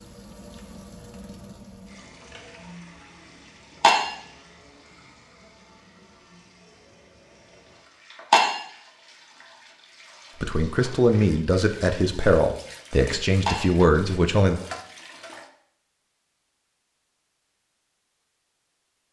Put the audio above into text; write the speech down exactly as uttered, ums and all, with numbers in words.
Between Crystal and me does it at his peril. They exchanged a few words of which only